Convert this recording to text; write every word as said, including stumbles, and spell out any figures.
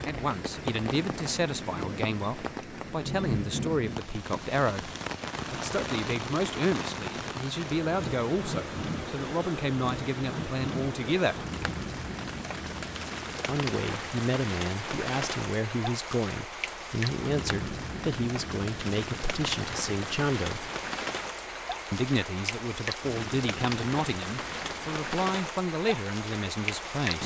At once it endeavoured to satisfy old Gamewell by telling him the story of the peacocked arrow, but Stokely begged most earnestly that he should be allowed to go also, so that Robin came nigh to giving up the plan altogether. On the way he met a man who asked him where he was going, and he answered that he was going to make a petition to Singh Chando. Indignities that were to befall did he come to Nottingham, for reply flung the letter into the messenger's face.